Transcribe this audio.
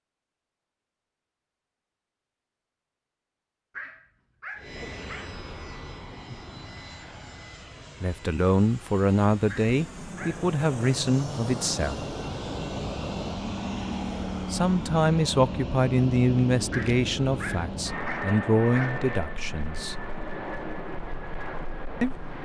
Left alone for another day, it would have risen of itself. Some time is occupied in the investigation of facts and drawing deductions.